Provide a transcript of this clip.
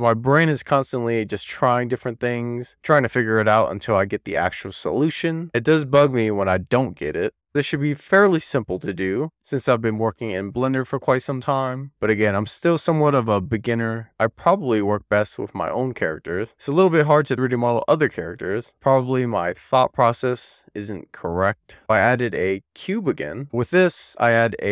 My brain is constantly just trying different things, trying to figure it out until I get the actual solution. It does bug me when I don't get it. This should be fairly simple to do since I've been working in Blender for quite some time. But again, I'm still somewhat of a beginner. I probably work best with my own characters. It's a little bit hard to 3D model other characters. Probably my thought process isn't correct. I added a cube again. With this, I add a